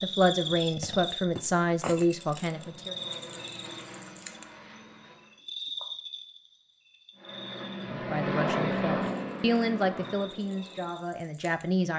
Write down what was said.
The floods of rain swept from its sides the loose volcanic material. By the Russian Gulf. New Zealand, like the Philippines, Java, and the Japanese